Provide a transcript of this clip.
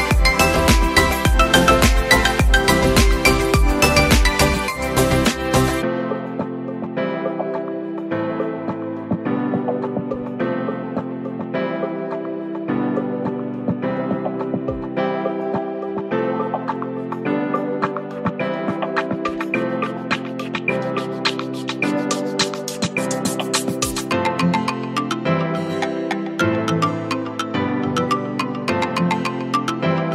(no speech)